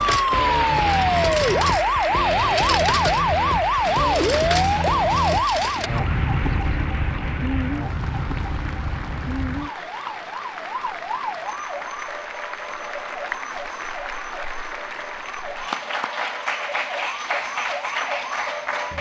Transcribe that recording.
(no speech)